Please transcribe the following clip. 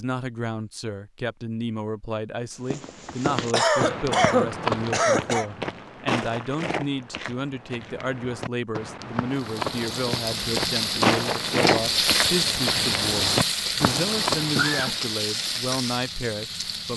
"Not aground, sir," Captain Nemo replied icily. "The Nautilus was built to rest on the ocean floor, and I don't need to undertake the arduous labors, the maneuvers D'Urville had to attempt in order to throw off his suits of war. The Zealous and the new Astrolabe well nigh perished, but